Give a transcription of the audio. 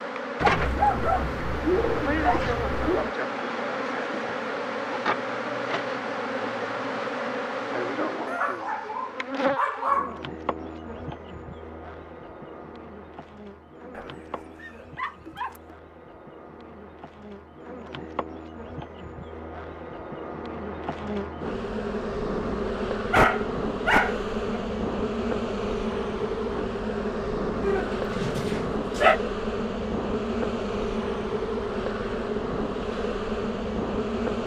(no speech)